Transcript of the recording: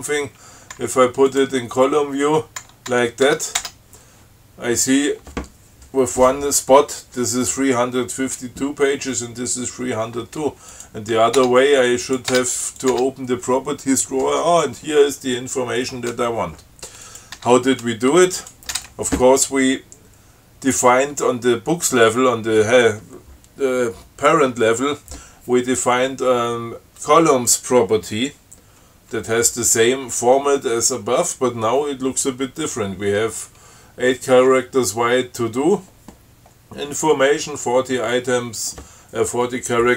thing. If I put it in column view like that, I see with one spot this is 352 pages and this is 302, and the other way I should have to open the properties drawer, and here is the information that I want. How did we do it? Of course we defined on the books level, on the parent level, we defined columns property that has the same format as above, but now it looks a bit different. We have 8 characters wide to do information, 40 items, 40 characters